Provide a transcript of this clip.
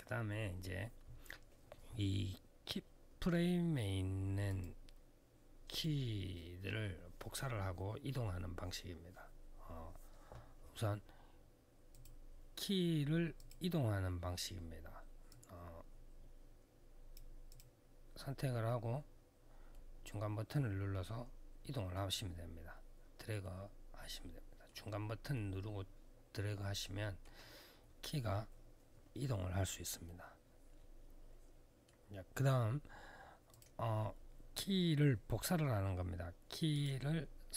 그 다음에 이제 이 키 프레임에 있는 키들을 복사를 하고 이동하는 방식입니다. 우선 키를 이동하는 방식입니다. 선택을 하고 중간 버튼을 눌러서 이동을 하시면 됩니다. 드래그 하시면 됩니다. 중간 버튼 누르고 드래그 하시면 키가 이동을 할 수 있습니다. 그 다음 키를 복사를 하는 겁니다. 키를